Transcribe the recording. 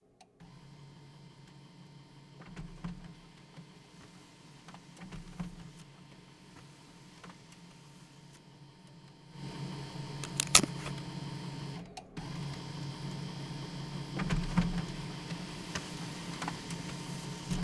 (no speech)